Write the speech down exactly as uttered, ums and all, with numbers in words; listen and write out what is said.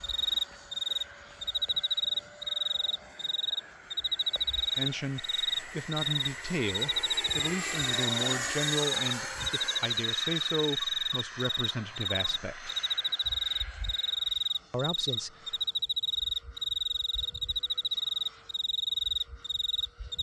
Mention, if not in detail, at least under their more general and, if I dare say so, most representative aspect. Our absence